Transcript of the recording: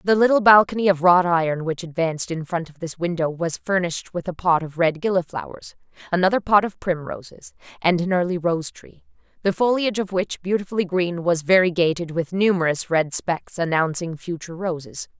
The little balcony of wrought iron which advanced in front of this window was furnished with a pot of red gilliflowers, another pot of primroses, and an early rose tree, the foliage of which, beautifully green, was variegated with numerous red specks announcing future roses.